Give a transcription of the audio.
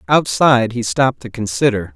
Outside, he stopped to consider.